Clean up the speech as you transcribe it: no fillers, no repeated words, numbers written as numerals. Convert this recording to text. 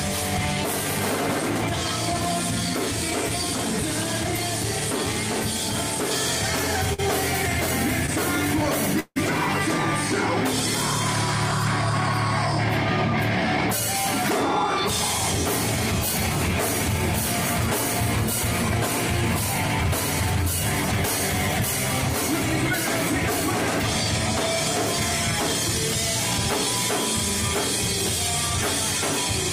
(no speech)